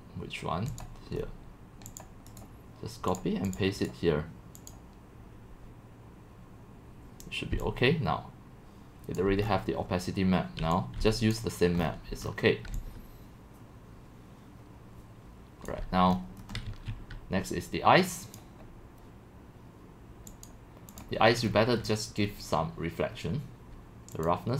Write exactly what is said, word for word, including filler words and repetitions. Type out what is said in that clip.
Which one? Here. Just copy and paste it here. It should be okay now. It already have the opacity map now. Just use the same map. It's okay. Right now, next is the eyes. The eyes, you better just give some reflection. The roughness.